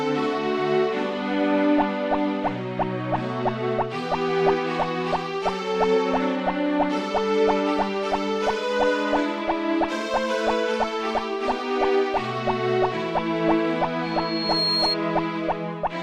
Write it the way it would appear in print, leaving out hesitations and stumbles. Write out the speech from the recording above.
(no speech)